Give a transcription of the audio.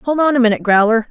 Hold on a minute, Growler.